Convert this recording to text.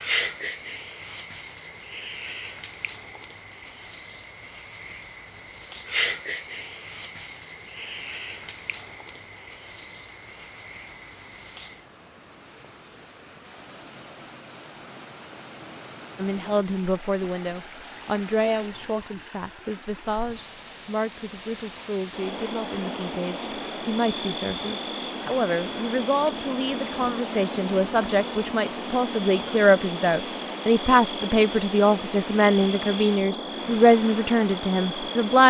held him before the window. Andrea was short and fat. His visage, marked with brutal cruelty, did not indicate age. He might be 30. However, he resolved to lead the conversation to a subject which might possibly clear up his doubts, and he passed the paper to the officer commanding the carabineers, who read and returned it to him. He was obliged